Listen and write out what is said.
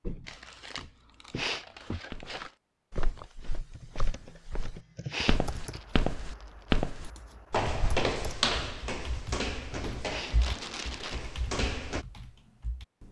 (no speech)